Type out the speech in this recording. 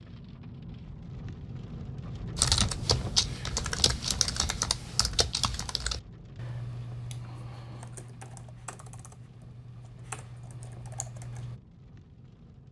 (no speech)